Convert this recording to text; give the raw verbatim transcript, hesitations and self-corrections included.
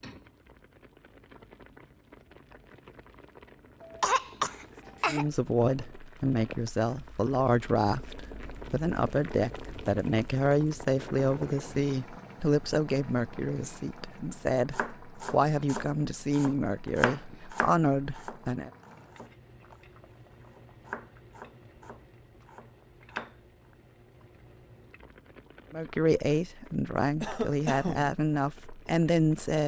Beams of wood and make yourself a large raft with an upper deck that it may carry you safely over the sea. Calypso gave Mercury a seat and said, "Why have you come to see me, Mercury? Honored and Mercury ate and drank till he had had enough, and then said,